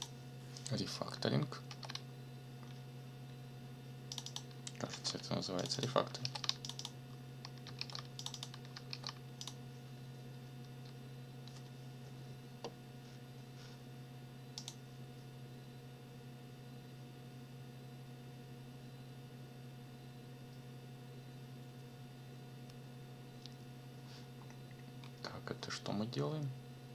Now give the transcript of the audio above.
Рефакторинг. Кажется, это называется рефакторинг. Так, это что мы делаем?